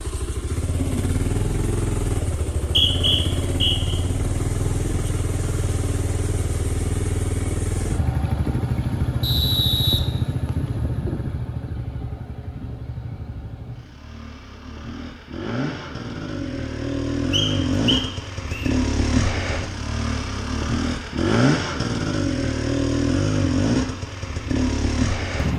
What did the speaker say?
(no speech)